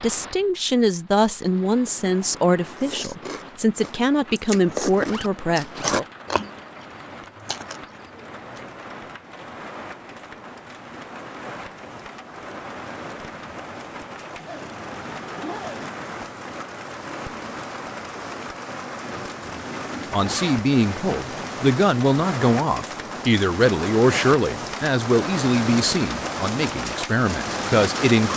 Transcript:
Distinction is thus in one sense artificial, since it cannot become important or practical. On C being pulled, the gun will not go off, either readily or surely, as will easily be seen on making experiment, because it increases